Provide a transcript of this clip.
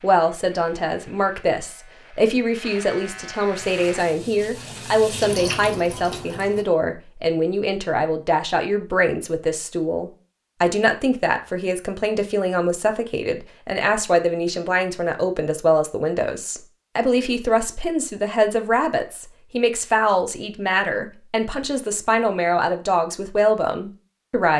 "Well," said Dantès, "mark this. If you refuse at least to tell Mercédès I am here, I will someday hide myself behind the door, and when you enter I will dash out your brains with this stool." I do not think that, for he has complained of feeling almost suffocated, and asked why the Venetian blinds were not opened as well as the windows. I believe he thrusts pins through the heads of rabbits. He makes fowls eat madder, and punches the spinal marrow out of dogs with whalebone. Hurrah,